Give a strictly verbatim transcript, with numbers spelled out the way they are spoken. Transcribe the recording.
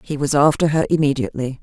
He was after her immediately.